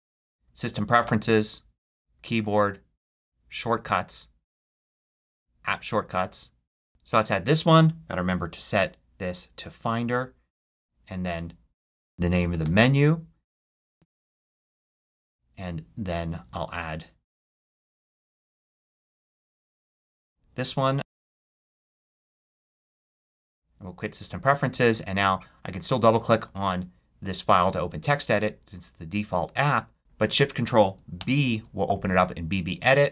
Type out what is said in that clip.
System Preferences, Keyboard, Shortcuts, App Shortcuts. So let's add this one. Got to remember to set this to Finder and then the name of the menu. And then I'll add this one. We'll quit System Preferences and now I can still double click on this file to open TextEdit since it's the default app, but Shift-Control-B will open it up in BBEdit.